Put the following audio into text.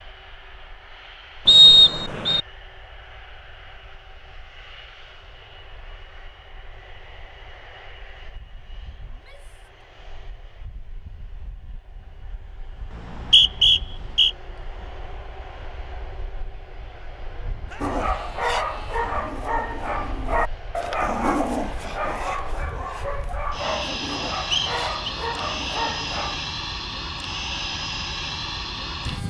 (no speech)